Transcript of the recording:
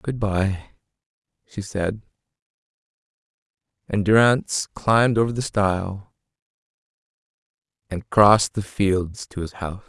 "Goodbye," she said. And Durrance climbed over the stile and crossed the fields to his house.